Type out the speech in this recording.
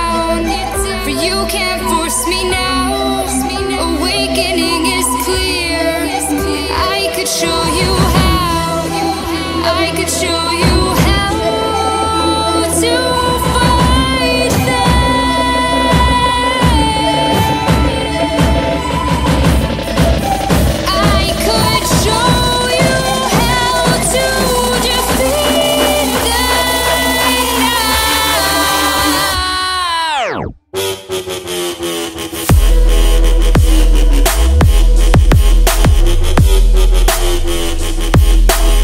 For you can't force me now. Awakening is clear. I could show you how. I could show you how to fight them. I could show you how to defeat them now.